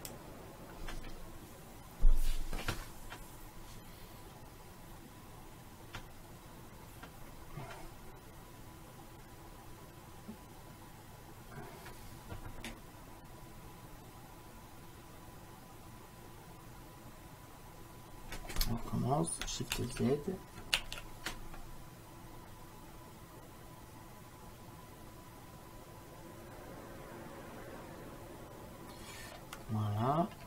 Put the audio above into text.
On commence, Shift Z. Voilà,